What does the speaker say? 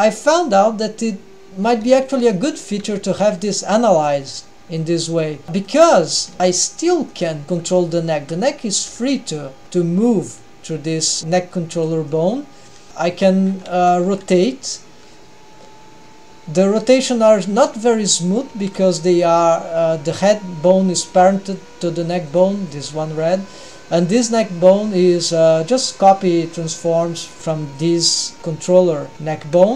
I found out that it might be actually a good feature to have this analyzed in this way, because I still can control the neck. The neck is free to move through this neck controller bone. I can rotate. The rotation are not very smooth because they are the head bone is parented to the neck bone, this one red, and this neck bone is just copy transforms from this controller neck bone.